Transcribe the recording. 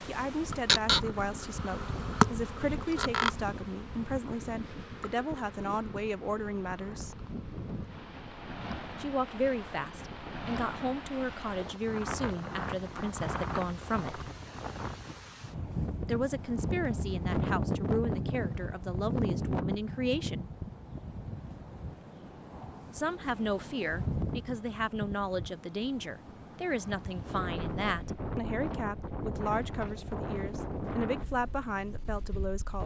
He eyed me steadfastly whilst he smoked, as if critically taking stock of me, and presently said, "The devil hath an odd way of ordering matters." She walked very fast, and got home to her cottage very soon after the Princess had gone from it. There was a conspiracy in that house to ruin the character of the loveliest woman in creation. Some have no fear, because they have no knowledge of the danger. There is nothing fine in that. A hairy cap, with large covers for the ears, and a big flap behind that fell to below his collar.